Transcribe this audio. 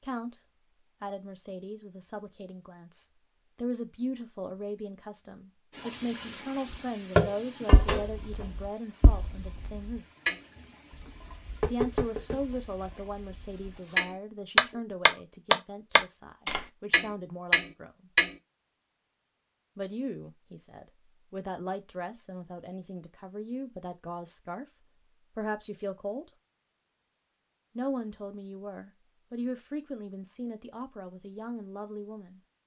"Count," added Mercedes with a supplicating glance, "there is a beautiful Arabian custom, which makes eternal friends of those who have together eaten bread and salt under the same roof." The answer was so little like the one Mercedes desired that she turned away to give vent to a sigh, which sounded more like a groan. "But you," he said, "with that light dress and without anything to cover you but that gauze scarf, perhaps you feel cold?" "No one told me you were, but you have frequently been seen at the opera with a young and lovely woman.